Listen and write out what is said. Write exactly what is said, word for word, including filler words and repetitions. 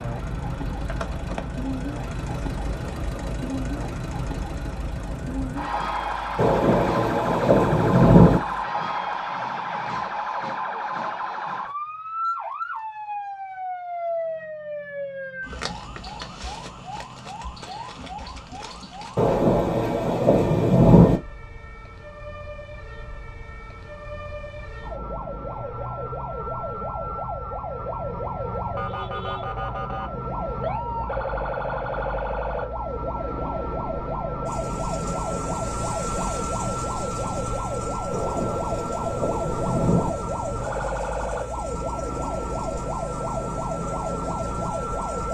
(no speech)